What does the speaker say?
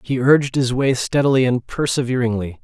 He urged his way steadily and perseveringly,